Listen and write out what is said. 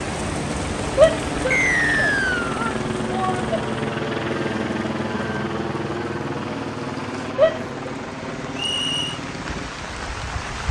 (no speech)